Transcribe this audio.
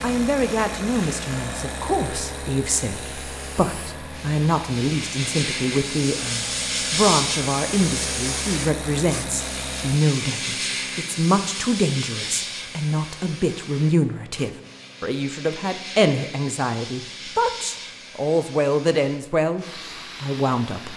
I am very glad to know, Mr. Morse, of course, Eve said. But I am not in the least in sympathy with the, branch of our industry he represents. No, Becky, it's much too dangerous and not a bit remunerative. You should have had any anxiety, but all's well that ends well. I wound up